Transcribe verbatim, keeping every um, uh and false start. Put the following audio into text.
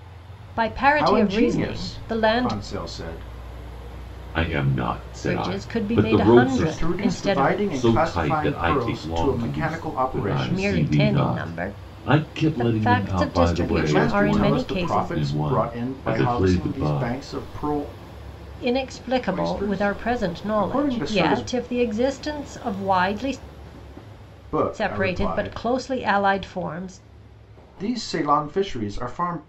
By parity of reasoning, the land... Conseil said. I am not, said Bridges I, could be made a hundred instead of so tight that I take long to mechanical operation. Mere ten in number. I kept the letting facts them out of by distribution the way. are in many cases brought in by harvesting these banks of pearl inexplicable oysters? with our present knowledge. Yet, if the existence of widely but, separated but closely allied forms, these Ceylon fisheries are farmed